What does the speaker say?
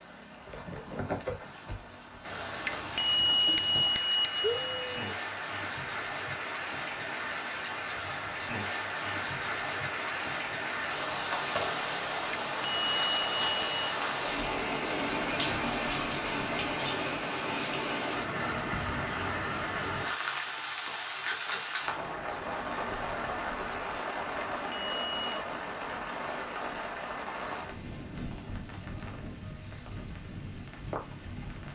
(no speech)